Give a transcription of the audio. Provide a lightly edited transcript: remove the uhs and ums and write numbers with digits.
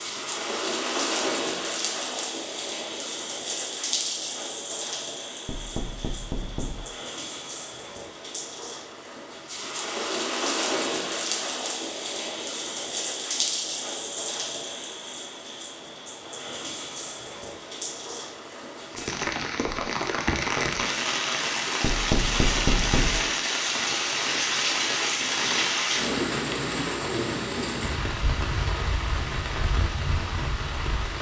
(no speech)